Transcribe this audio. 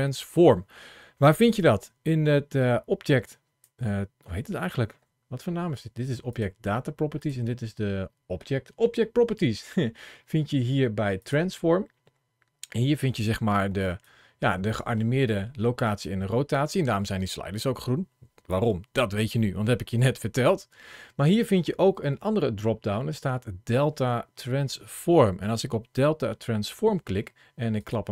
transform. Waar vind je dat? In het object, hoe heet het eigenlijk? Wat voor naam is dit? Dit is object data properties en dit is de object properties. Vind je hier bij transform. En hier vind je zeg maar de geanimeerde locatie en de rotatie. En daarom zijn die sliders ook groen. Waarom? Dat weet je nu, want dat heb ik je net verteld. Maar hier vind je ook een andere drop-down. Er staat Delta Transform. En als ik op Delta Transform klik en ik klap